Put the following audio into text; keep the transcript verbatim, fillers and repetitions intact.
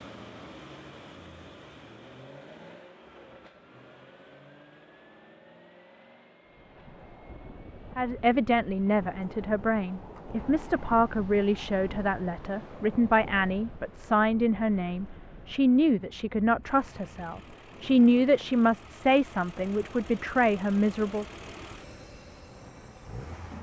had evidently never entered her brain. If Mr. Parker really showed her that letter, written by Annie but signed in her name, she knew that she could not trust herself. She knew that she must say something which would betray her miserable